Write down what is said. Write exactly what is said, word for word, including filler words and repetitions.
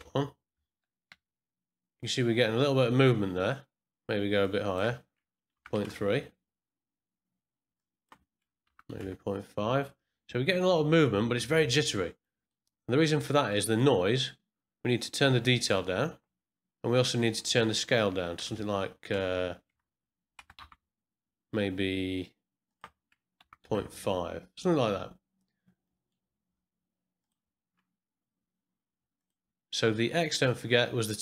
on. You see we're getting a little bit of movement there. Maybe go a bit higher. zero point three. Maybe zero point five. So we're getting a lot of movement, but it's very jittery. And the reason for that is the noise. We need to turn the detail down. And we also need to turn the scale down to something like uh, maybe zero point five. Something like that. So the X, don't forget, was the